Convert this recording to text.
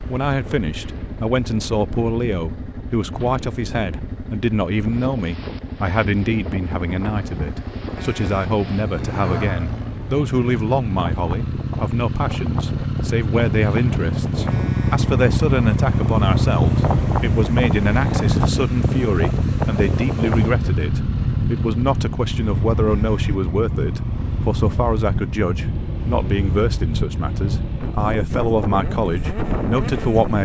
When I had finished, I went and saw poor Leo, who was quite off his head, and did not even know me. I had indeed been having a night of it, such as I hope never to have again. Those who live long, my Holly, have no passions, save where they have interests. As for their sudden attack upon ourselves, it was made in an access of sudden fury, and they deeply regretted it. It was not a question of whether or no she was worth it, for so far as I could judge, not being versed in such matters, I, a fellow of my college, noted for what my